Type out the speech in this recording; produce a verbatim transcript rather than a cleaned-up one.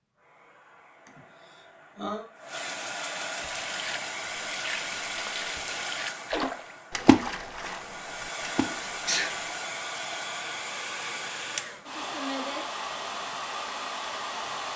Huh?